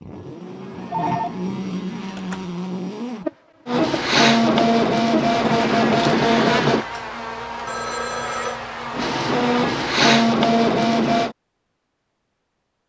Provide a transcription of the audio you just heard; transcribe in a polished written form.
(no speech)